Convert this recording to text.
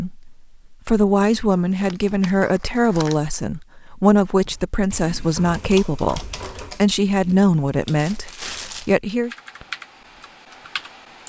For the wise woman had given her a terrible lesson, one of which the princess was not capable, and she had known what it meant. Yet here